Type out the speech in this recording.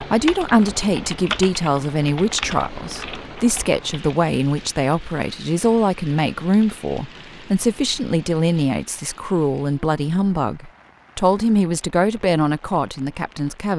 I do not undertake to give details of any witch trials. This sketch of the way in which they operated is all I can make room for, and sufficiently delineates this cruel and bloody humbug. Told him he was to go to bed on a cot in the captain's cabin.